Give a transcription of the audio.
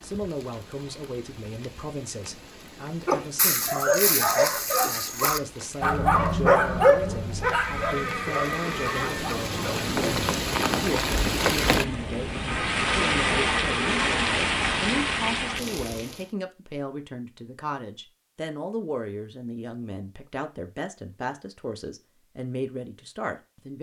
Similar welcomes awaited me in the provinces, and ever since my audiences, as well as the sale of lecture items, have been far larger than before. He moved cautiously away, and taking up the pail, returned to the cottage. Then all the warriors and the young men picked out their best and fastest horses, and made ready to start.